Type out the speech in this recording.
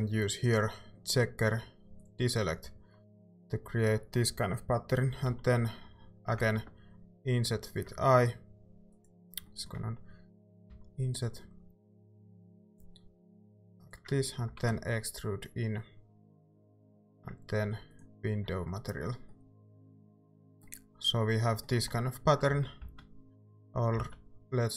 use here checker deselect to create this kind of pattern, and then again inset with I. It's gonna inset like this, and then extrude in, and then window material. So we have this kind of pattern. Or let's